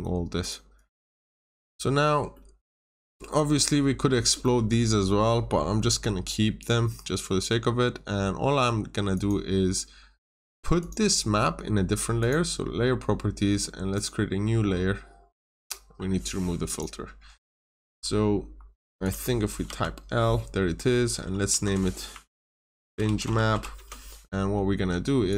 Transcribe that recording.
all this. So now obviously we could explode these as well, but I'm just gonna keep them just for the sake of it. And all I'm gonna do is put this map in a different layer. So layer properties, and let's create a new layer. We need to remove the filter. So I think if we type L, there it is, and let's name it binge map. And what we're gonna do